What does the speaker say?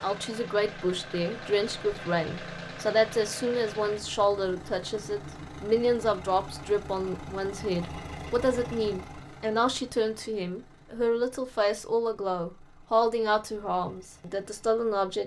I'll choose a great bush there, drenched with rain, so that as soon as one's shoulder touches it, millions of drops drip on one's head. What does it mean? And now she turned to him, her little face all aglow, holding out her arms, that the stolen object